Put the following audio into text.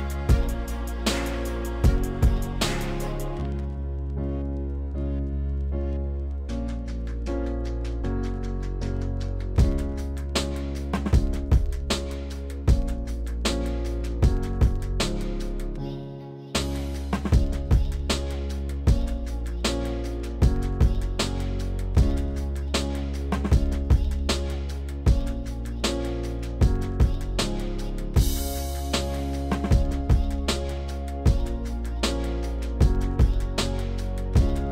(no speech)